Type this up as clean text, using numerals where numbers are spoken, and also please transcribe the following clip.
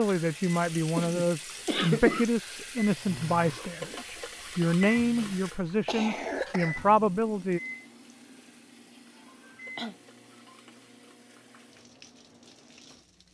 that you might be one of those ubiquitous innocent bystanders. Your name, your position, the improbability.